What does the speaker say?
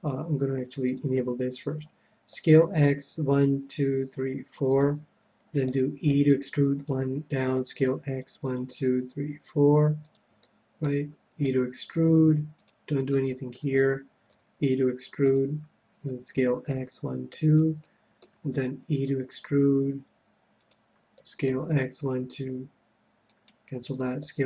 I'm going to actually enable this first. Scale X 1, 2, 3, 4. Then do E to extrude 1 down. Scale X 1, 2, 3, 4. Right. E to extrude. Don't do anything here. E to extrude. And scale X 1, 2. And then E to extrude. Scale X 1, 2. Cancel that. Scale